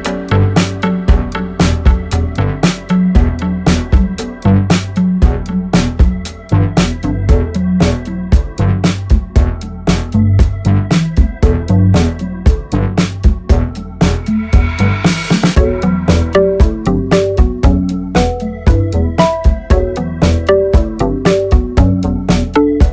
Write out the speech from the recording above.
(no speech)